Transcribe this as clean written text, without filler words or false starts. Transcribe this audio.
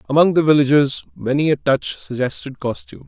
Among the villagers, many a touch suggested costume.